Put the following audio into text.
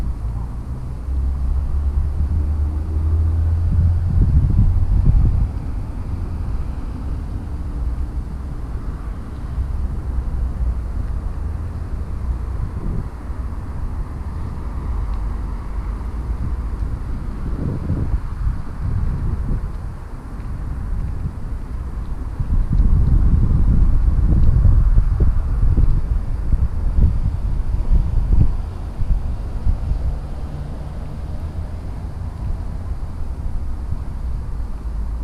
(no speech)